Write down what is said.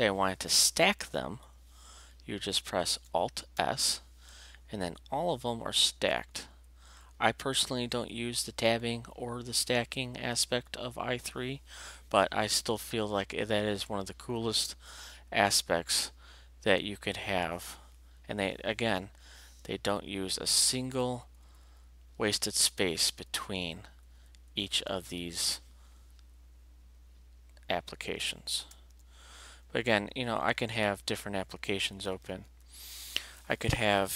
and wanted to stack them, you just press Alt-S, and then all of them are stacked. I personally don't use the tabbing or the stacking aspect of i3, but I still feel like that is one of the coolest aspects that you could have. And they don't use a single wasted space between each of these applications. But again, you know, I can have different applications open. I could have